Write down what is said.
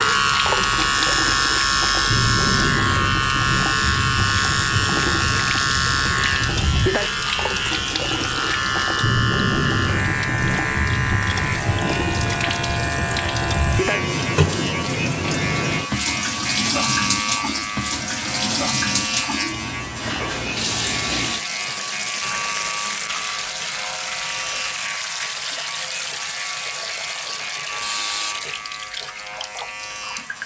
(no speech)